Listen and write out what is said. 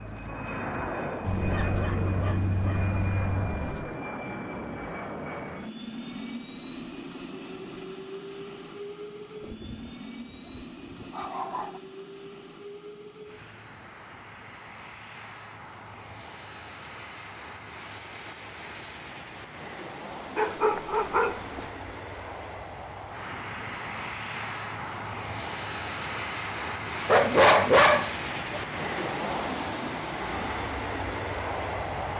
(no speech)